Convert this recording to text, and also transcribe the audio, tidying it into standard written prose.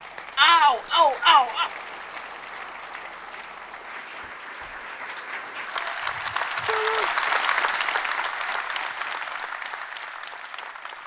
Ow! Ow! Ow! Ow!